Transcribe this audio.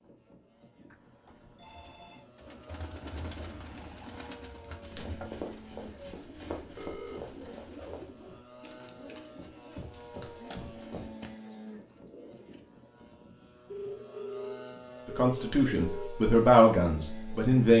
The Constitution, with her bow guns, but in vain